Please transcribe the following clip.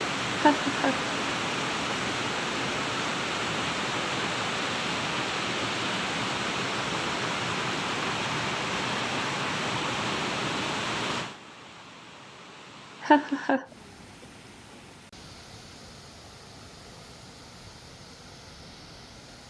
(no speech)